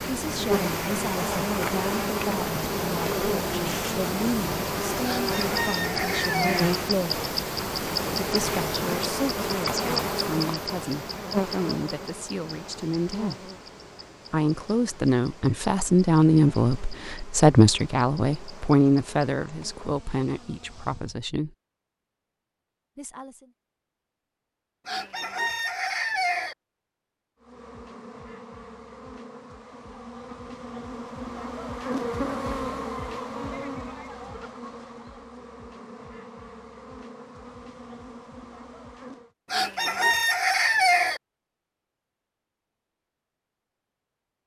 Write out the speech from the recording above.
This is shown as Allison down the bottom of our porch, where Nina stands in the front and should never floor. The dispatcher is so curious from my cousin, knowing that the seal reached him intact. I enclosed the note and fastened down the envelope, said Mr. Galloway, pointing the feather of his quill pen at each proposition. Miss Allison.